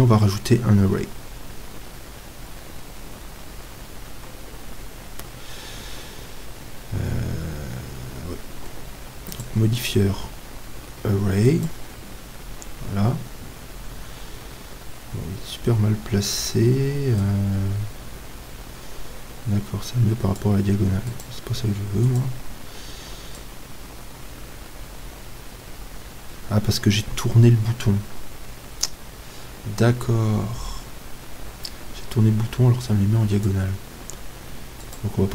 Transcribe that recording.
On va rajouter un array. Ouais. Donc, modifieur array. Voilà. Bon, il est super mal placé. D'accord, c'est mieux par rapport à la diagonale. C'est pas ça que je veux, moi. Ah, parce que j'ai tourné le bouton. D'accord. J'ai tourné le bouton, alors ça me les met en diagonale. Donc on va